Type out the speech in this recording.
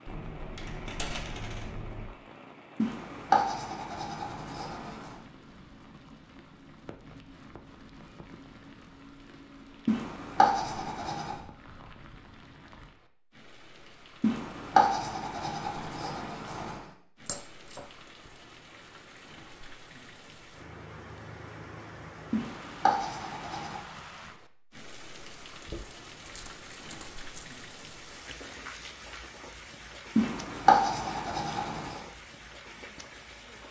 (no speech)